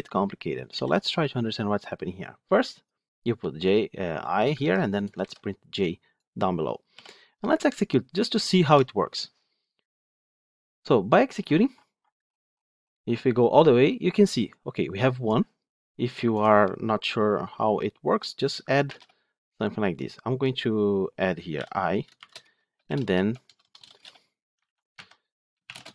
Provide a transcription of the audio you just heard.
complicated. So let's try to understand what's happening here. First, you put I here, and then let's print J down below. And let's execute just to see how it works. So by executing, if we go all the way, you can see, okay, we have 1. If you are not sure how it works, just add something like this. I'm going to add here I, and then